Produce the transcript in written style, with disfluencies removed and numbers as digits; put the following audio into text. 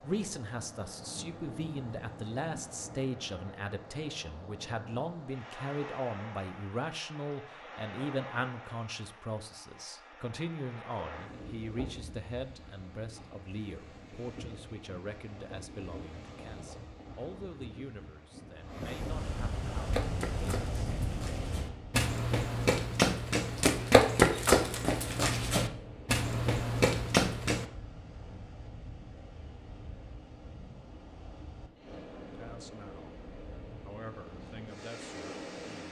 Reason has thus supervened at the last stage of an adaptation which had long been carried on by irrational and even unconscious processes. Continuing on, he reaches the head and breast of Leo, portions which are reckoned as belonging to Cancer. Although the universe then may not have power. Now. However, a thing of that sort